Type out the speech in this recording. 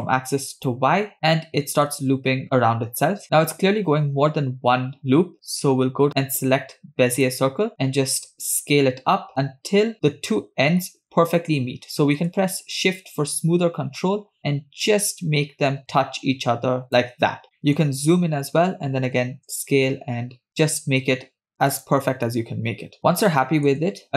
axis to y, and it starts looping around itself. Now it's clearly going more than one loop, so we'll go and select Bezier circle and just scale it up until the two ends perfectly meet. So we can press Shift for smoother control and just make them touch each other like that. You can zoom in as well, and then again scale and just make it as perfect as you can make it. Once you're happy with it,